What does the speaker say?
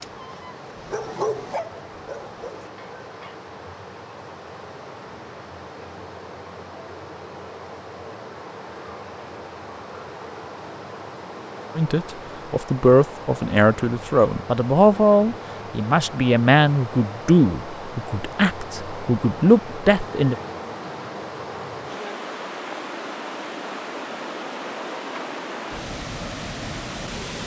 of the birth of an heir to the throne. But above all, he must be a man who could do, who could act, who could look death in the